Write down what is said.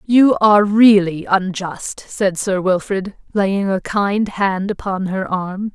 "You are really unjust," said Sir Wilfrid, laying a kind hand upon her arm.